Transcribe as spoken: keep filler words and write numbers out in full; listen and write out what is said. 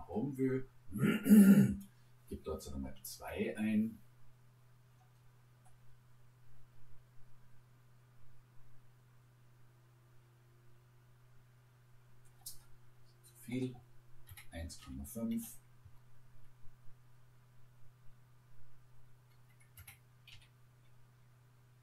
Homeview. Ich gebe dort so eine Map zwei ein. Zu viel. eins Komma fünf.